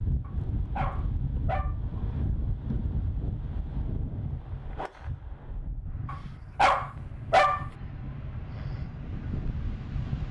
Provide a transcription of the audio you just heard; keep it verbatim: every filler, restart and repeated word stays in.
(no speech)